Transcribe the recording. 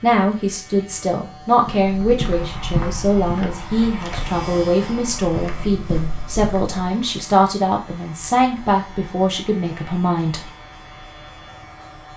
Now he stood still, not caring which way she chose so long as he had to travel away from his store and feed them. Several times she started up and then sank back before she could make up her mind.